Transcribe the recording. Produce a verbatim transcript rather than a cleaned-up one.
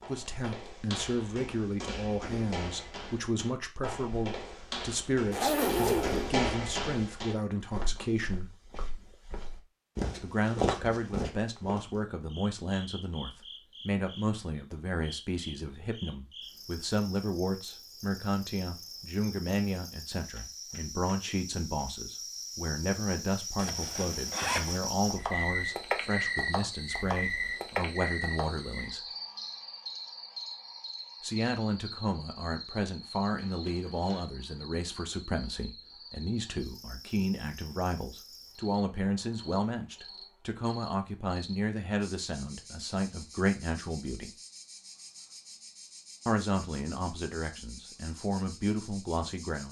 was tapped and served regularly to all hands, which was much preferable to spirits because it gave them strength without intoxication. The ground was covered with the best mosswork of the moist lands of the north, made up mostly of the various species of hypnum, with some liverworts, mercantia, jungermannia, et cetera, in broad sheets and bosses, where never a dust particle floated, and where all the flowers, fresh with mist and spray, are wetter than water lilies. Seattle and Tacoma are at present far in the lead of all others in the race for supremacy, and these two are keen, active rivals, to all appearances well matched. Tacoma occupies near the head of the sound, a site of great natural beauty, horizontally in opposite directions, and form a beautiful glossy ground.